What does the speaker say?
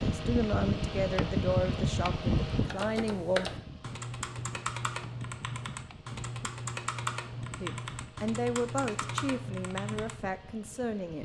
stood a moment together at the door of the shop in the declining warmth. And they were both cheerfully matter-of-fact concerning it.